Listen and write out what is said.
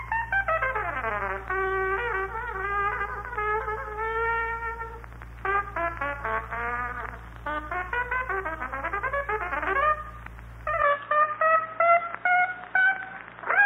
(no speech)